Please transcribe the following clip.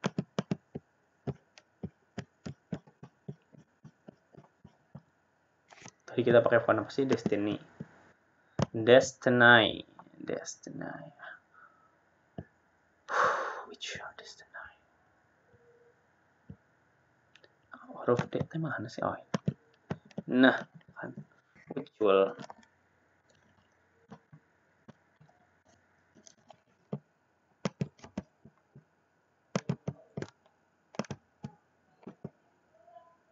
Tadi kita pakai font apa sih? Destiny. Which are Destiny? Huruf D itu mana sih? Oh, nah, kan muncul.